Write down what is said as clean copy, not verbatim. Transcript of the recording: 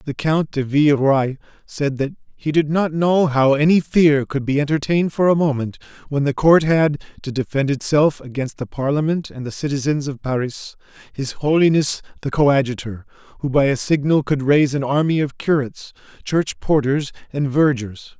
The Count de Villeroy said that he did not know how any fear could be entertained for a moment when the court had to defend itself against the Parliament and the citizens of Paris, His Holiness the Coadjutor, who by a signal could raise an army of curates, church porters, and vergers.